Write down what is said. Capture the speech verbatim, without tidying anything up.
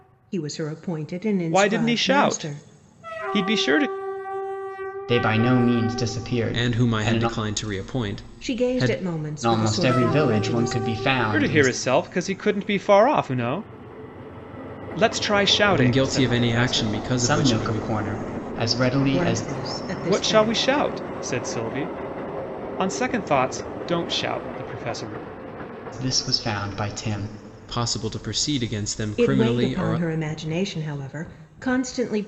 He was her appointed and inscribed Why didn't he shout? Master. He'd be sure to... They by no means disappeared. And whom I had and declined to reappoint. She gazed at moments. In almost every village one could be found. Sure to hear herself, because he couldn't be far off, you know. Let's try shouting. I'm guilty of any action because of which... Some nook or corner, as readily as... What shall we shout? Said Sylvie. On second thoughts, don't shout, the professor. This was found by Tim. Possible to proceed against them criminally or... It weighed upon her imagination, however, constantly